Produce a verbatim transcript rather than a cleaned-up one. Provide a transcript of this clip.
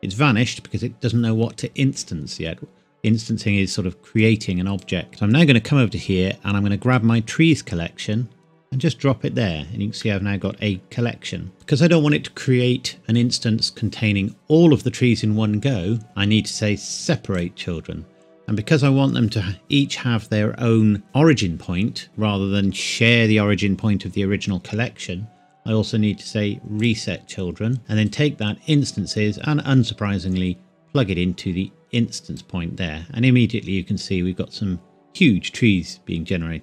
It's vanished because it doesn't know what to instance yet. Instancing is sort of creating an object. So I'm now going to come over to here and I'm going to grab my trees collection and just drop it there. And you can see I've now got a collection. Because I don't want it to create an instance containing all of the trees in one go, I need to say separate children. And because I want them to each have their own origin point rather than share the origin point of the original collection, I also need to say reset children and then take that instances and unsurprisingly plug it into the instance point there. And immediately you can see we've got some huge trees being generated.